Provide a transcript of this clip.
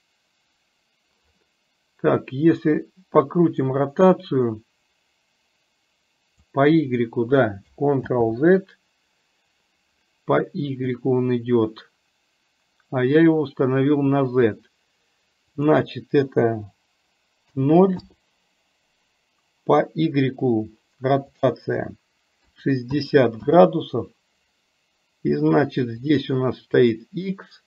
Так, если покрутим ротацию по Y, да, Ctrl-Z, по Y он идет, а я его установил на Z. Значит, это 0, по Y ротация 60 градусов, и значит здесь у нас стоит X,